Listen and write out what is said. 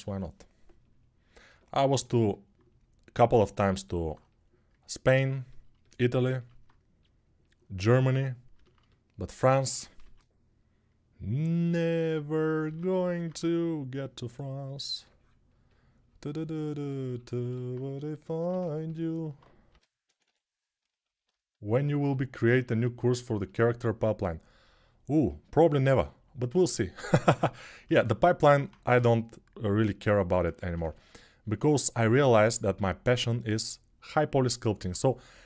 Why not? I was to a couple of times to Spain, Italy, Germany, but France, never going to get to France. Where they find you? When you will be create a new course for the character pipeline? Ooh, probably never, but we'll see. Yeah, the pipeline, I don't really care about it anymore, because I realized that my passion is high poly sculpting. So